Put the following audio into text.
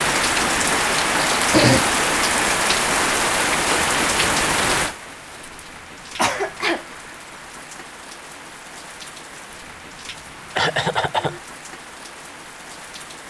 (no speech)